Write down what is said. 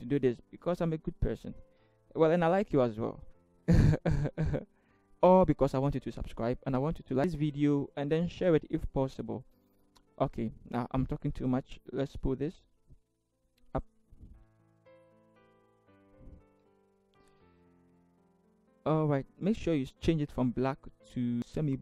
to do this because I'm a good person. Well, and I like you as well. Or because I want you to subscribe and I want you to like this video and then share it if possible. Okay, now I'm talking too much. Let's pull this up. Alright, make sure you change it from black to semi